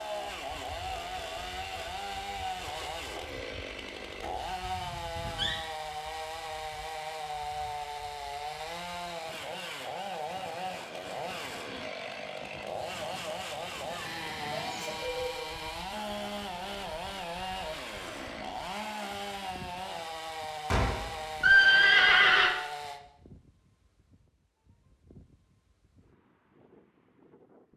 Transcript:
(no speech)